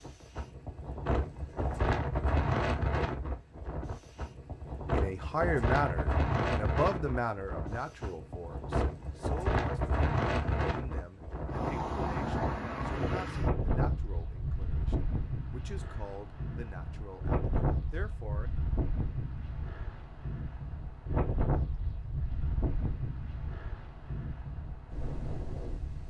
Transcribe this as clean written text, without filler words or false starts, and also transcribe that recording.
In a higher matter and above the matter of natural forms, so must in them inclination surpassing the natural inclination, which is called the natural appetite. Therefore,